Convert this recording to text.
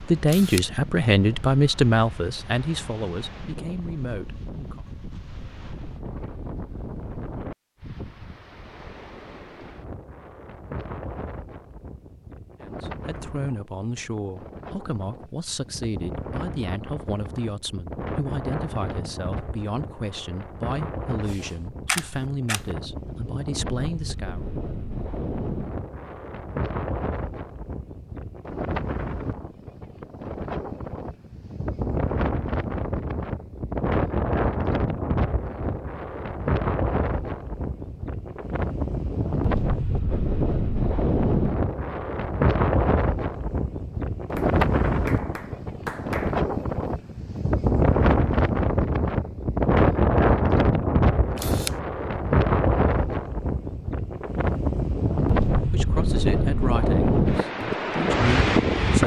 The dangers apprehended by Mr. Malthus and his followers became remote. Had thrown upon the shore. Okomock was succeeded by the aunt of one of the yachtsmen, who identified herself beyond question by allusion to family matters and by displaying the scowl. Crosses it at right angles.